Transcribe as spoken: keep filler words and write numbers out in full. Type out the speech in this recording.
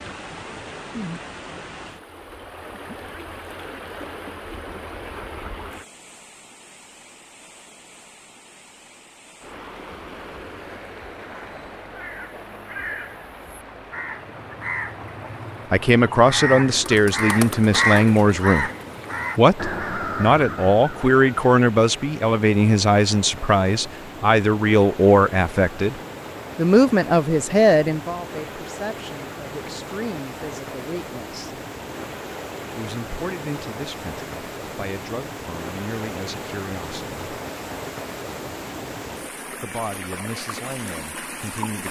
I came across it on the stairs leading to Miss Langmore's room. What? Not at all? Queried Coroner Busby, elevating his eyes in surprise, either real or affected. The movement of his head involved a perception of extreme physical weakness. It was imported into this country by a drug firm merely as a curiosity. The body of Missus Langmore continued to